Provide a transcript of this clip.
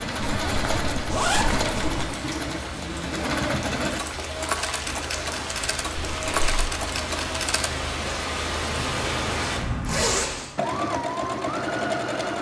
(no speech)